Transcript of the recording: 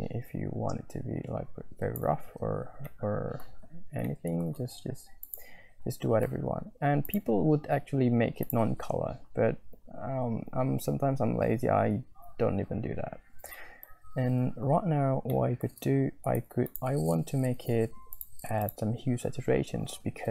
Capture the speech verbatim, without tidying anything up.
if you want it to be like very rough or or anything, just just just do whatever you want. And people would actually make it non-color, but um, I'm sometimes I'm lazy, I don't even do that. And right now what I could do, I could I want to make it add some hue saturations, because